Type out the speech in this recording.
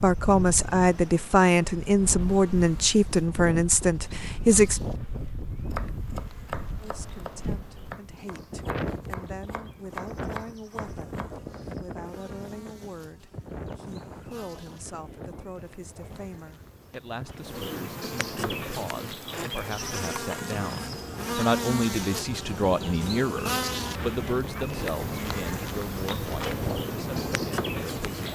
Barcomas eyed the defiant and insubordinate chieftain for an instant, his expression contempt and hate, and then, without drawing a weapon, without uttering a word, he hurled himself at the throat of his defamer. At last the speakers seemed to have paused, and perhaps to have sat down, for not only did they cease to draw any nearer, but the birds themselves began to grow more quiet.